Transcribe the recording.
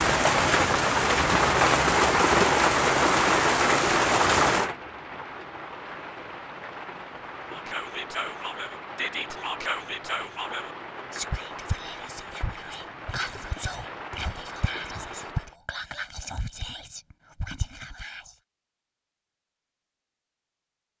(no speech)